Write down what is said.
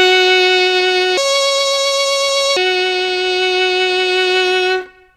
(no speech)